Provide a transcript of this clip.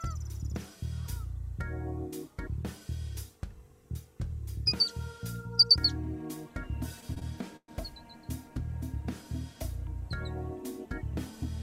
(no speech)